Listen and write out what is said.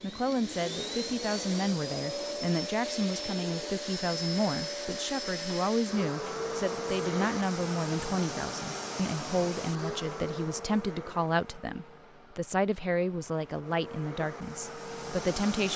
McClellan said that 50,000 men were there, and that Jackson was coming with 50,000 more, but Shepard, who always knew, said that they did not number more than 20,000, and cold and wretched that he was tempted to call out to them. The sight of Harry was like a light in the darkness, but the temptation